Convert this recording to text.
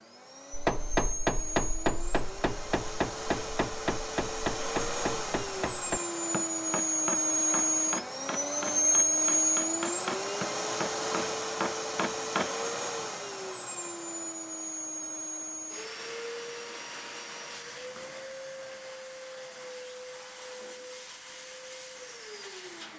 (no speech)